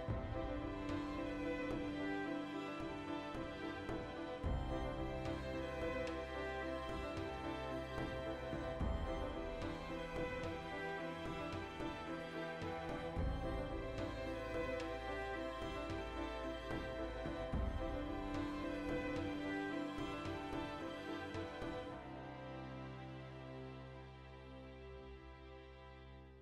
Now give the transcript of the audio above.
(no speech)